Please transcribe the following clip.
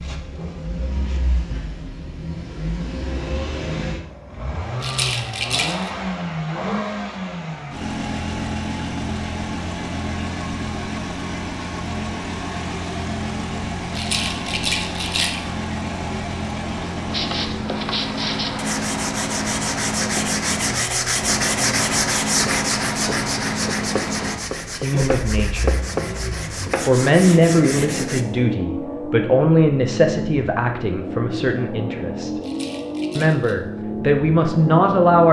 Of nature. For men never elicited duty, but only a necessity of acting from a certain interest. Remember that we must not allow